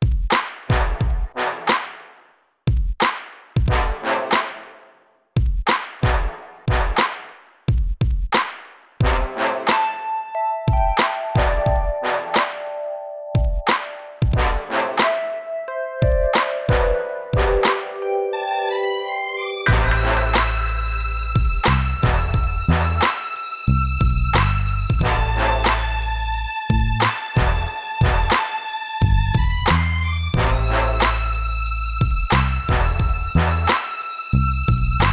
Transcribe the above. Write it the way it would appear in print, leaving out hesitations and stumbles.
(no speech)